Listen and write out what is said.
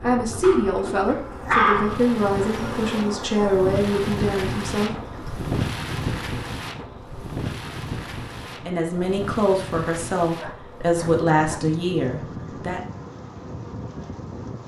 I'm a seedy old fellow, said the vicar, rising, pushing his chair away and looking down at himself. And as many clothes for herself as would last a year. That